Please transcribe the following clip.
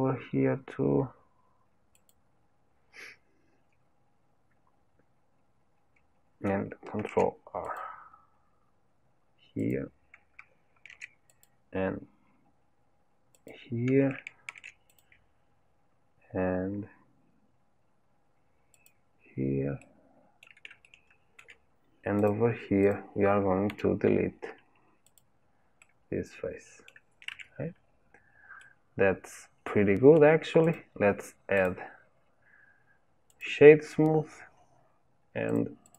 over here too. And Control R here and here and here, and over here we are going to delete this face. Right? That's pretty good actually. Let's add shade smooth and